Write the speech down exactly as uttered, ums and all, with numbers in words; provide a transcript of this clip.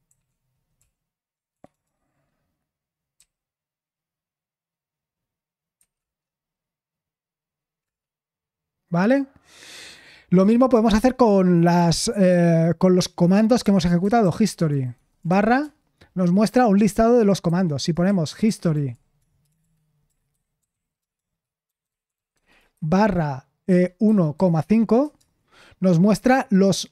¿Vale? Lo mismo podemos hacer con, las, eh, con los comandos que hemos ejecutado. History barra nos muestra un listado de los comandos. Si ponemos history barra eh, uno coma cinco nos muestra los